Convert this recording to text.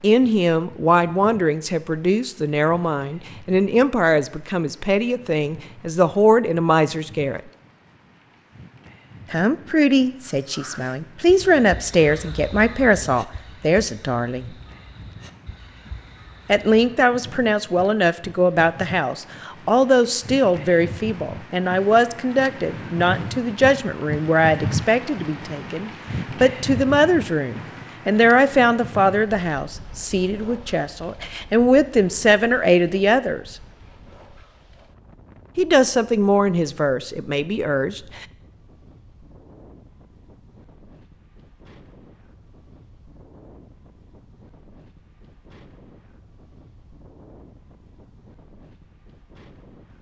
In him, wide wanderings have produced the narrow mind, and an empire has become as petty a thing as the hoard in a miser's garret. "Come, Prudy," said she, smiling. "Please run upstairs and get my parasol. There's a darling." At length I was pronounced well enough to go about the house, although still very feeble, and I was conducted, not to the judgment room where I had expected to be taken, but to the mother's room. And there I found the father of the house, seated with Chesel, and with them 7 or 8 of the others. He does something more in his verse, it may be urged.